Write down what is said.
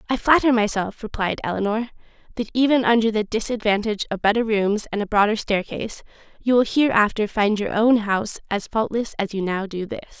"I flatter myself," replied Elinor, "that even under the disadvantage of better rooms and a broader staircase, you will hereafter find your own house as faultless as you now do this."